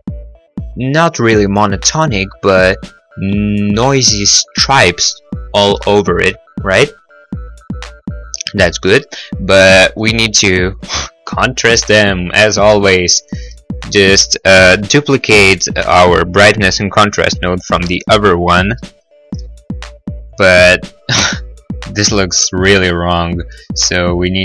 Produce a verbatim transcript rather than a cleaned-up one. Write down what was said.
not really monotonic, but noisy stripes all over it, right? That's good, but we need to contrast them as always. Just uh, duplicate our brightness and contrast node from the other one, but this looks really wrong, so we need